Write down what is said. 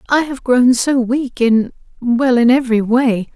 I have grown so weak in every way.